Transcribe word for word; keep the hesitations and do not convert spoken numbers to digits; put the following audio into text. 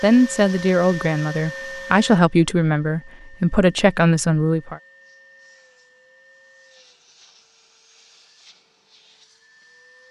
Then said the dear old grandmother, "I shall help you to remember, and put a check on this unruly part."